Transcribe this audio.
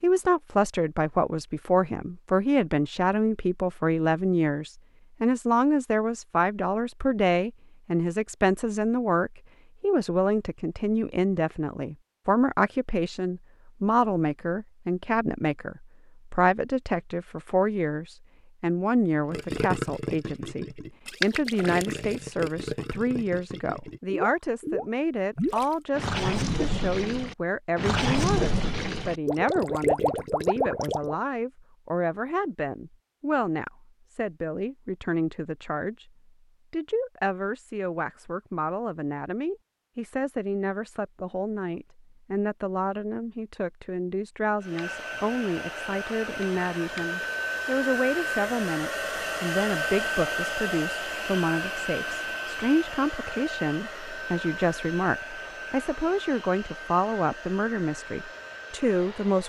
He was not flustered by what was before him, for he had been shadowing people for 11 years, and as long as there was $5 per day and his expenses in the work, he was willing to continue indefinitely. Former occupation, model maker and cabinet maker, private detective for 4 years, and 1 year with the Castle Agency. Entered the United States service 3 years ago. The artist that made it all just wanted to show you where everything was, but he never wanted you to believe it was alive or ever had been. Well now, said Billy, returning to the charge, did you ever see a waxwork model of anatomy? He says that he never slept the whole night, and that the laudanum he took to induce drowsiness only excited and maddened him. There was a wait of several minutes, and then a big book was produced from one of the safes. Strange complication, as you just remarked. I suppose you're going to follow up the murder mystery. 2. The most